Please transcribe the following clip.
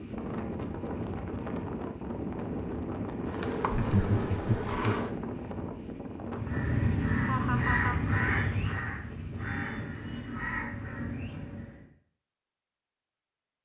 (no speech)